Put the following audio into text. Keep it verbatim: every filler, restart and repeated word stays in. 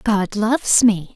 God loves me.